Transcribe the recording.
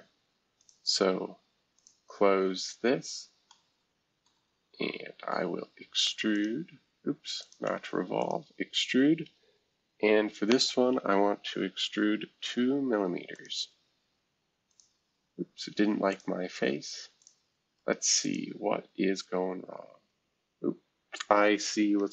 So close this, and I will extrude, oops, not revolve, extrude. And for this one, I want to extrude 2 millimeters. Oops, it didn't like my face. Let's see what is going wrong. Oop, I see what's